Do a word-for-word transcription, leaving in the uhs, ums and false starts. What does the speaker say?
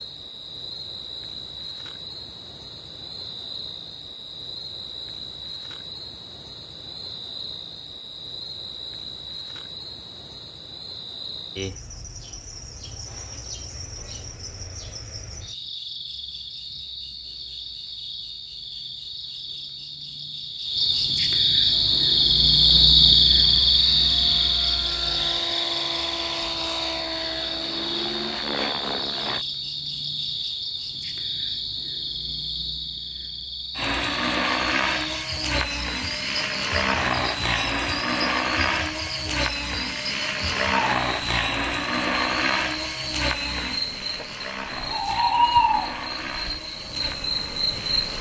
Iya.